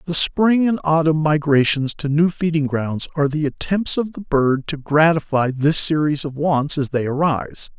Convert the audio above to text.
The spring and autumn migrations to new feeding grounds are the attempts of the bird to gratify this series of wants as they arise.